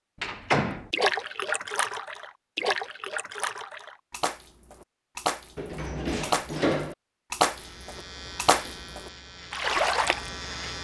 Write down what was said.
(no speech)